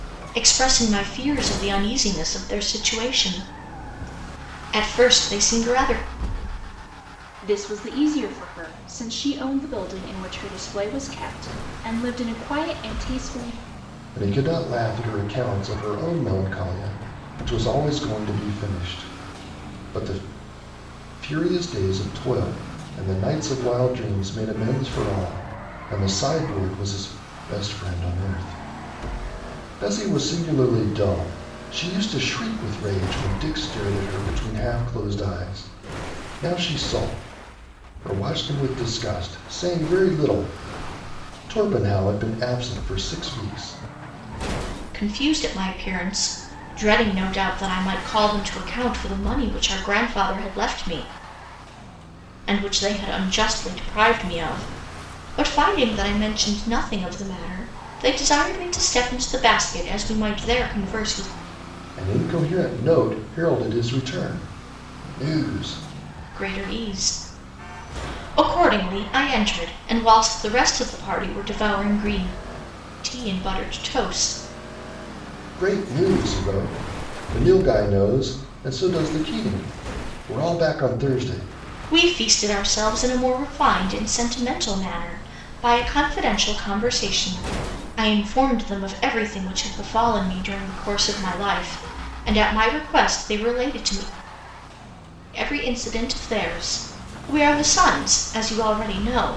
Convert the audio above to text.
expressing my fears of the uneasiness of their situation. At first, they seemed rather... This was the easier for her, since she owned the building in which her display was kept, and lived in a quiet and tastefully... But he could not laugh at her accounts of her own melancholia, which was always going to be finished. But the furious days of toil and the nights of wild dreams made amends for all, and the sideboard was his best friend on earth. Bessie was singularly dull. She used to shriek with rage when Dick stared at her between half-closed eyes. Now she sulked, or watched him with disgust, saying very little. Torpenhow had been absent for 6 weeks. Confused at my appearance, dreading no doubt that I might call them to account for the money which our grandfather had left me, and which they had unjustly deprived me of, but finding that I mentioned nothing of the matter, they desired me to step into the basket as we might there converse with... An incoherent note heralded his return. News. Greater ease. Accordingly, I entered, and whilst the rest of the party were devouring green tea and buttered toast... Great news, he wrote. The Nilgai knows, and so does the Keating. We're all back on Thursday. We feasted ourselves in a more refined and sentimental manner. By a confidential conversation, I informed them of everything which had befallen me during the course of my life, and at my request they related to me every incident of theirs. We are the sons, as you already know,